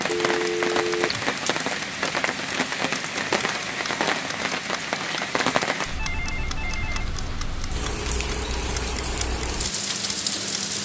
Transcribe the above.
(no speech)